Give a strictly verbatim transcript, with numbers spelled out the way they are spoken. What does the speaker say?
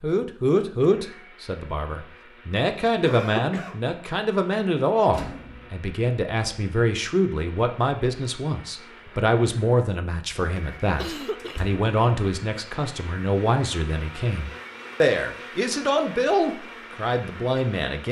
Hoot, hoot, hoot, said the barber. Not kind of a man, not kind of a man at all, and began to ask me very shrewdly what my business was. But I was more than a match for him at that, and he went on to his next customer no wiser than he came. There, is it on, Bill? Cried the blind man again.